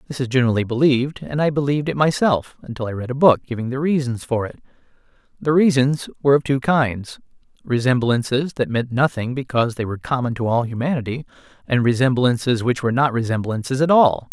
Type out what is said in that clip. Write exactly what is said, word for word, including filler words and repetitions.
This is generally believed, and I believed it myself until I read a book giving the reasons for it. The reasons were of two kinds: resemblances that meant nothing because they were common to all humanity, and resemblances which were not resemblances at all,